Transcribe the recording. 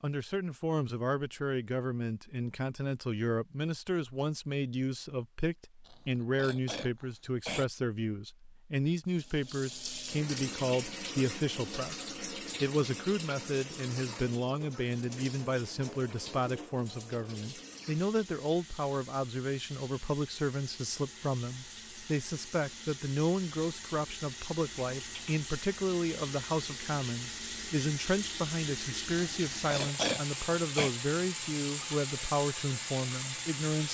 Under certain forms of arbitrary government in continental Europe, ministers once made use of picked and rare newspapers to express their views, and these newspapers came to be called the official press. It was a crude method and has been long abandoned even by the simpler despotic forms of government. They know that their old power of observation over public servants has slipped from them. They suspect that the known gross corruption of public life, and particularly of the House of Commons, is entrenched behind a conspiracy of silence on the part of those very few who have the power to inform them. Ignorance